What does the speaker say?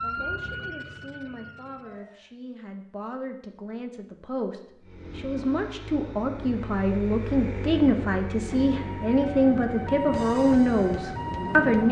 Although she could have seen my father if she had bothered to glance at the post, she was much too occupied looking dignified to see anything but the tip of her own nose. Father